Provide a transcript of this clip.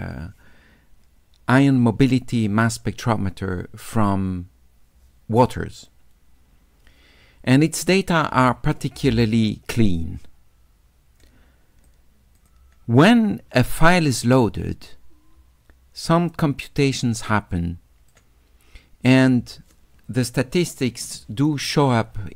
ion mobility mass spectrometer from waters. And its data are particularly clean. When a file is loaded, some computations happen, and the statistics do show up